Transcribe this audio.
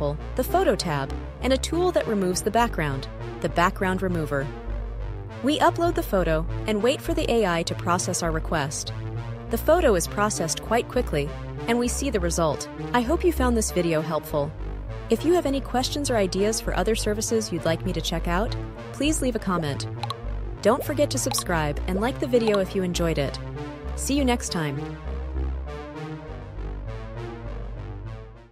the Photo tab, and a tool that removes the background, the Background Remover. We upload the photo and wait for the AI to process our request. The photo is processed quite quickly, and we see the result. I hope you found this video helpful. If you have any questions or ideas for other services you'd like me to check out, please leave a comment. Don't forget to subscribe and like the video if you enjoyed it. See you next time.